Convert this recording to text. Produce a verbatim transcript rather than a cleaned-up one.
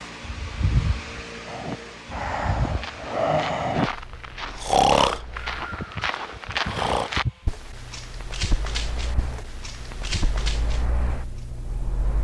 (no speech)